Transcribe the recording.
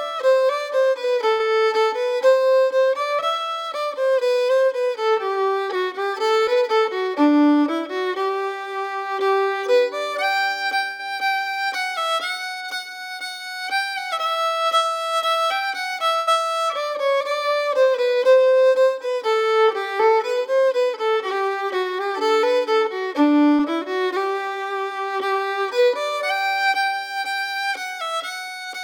(no speech)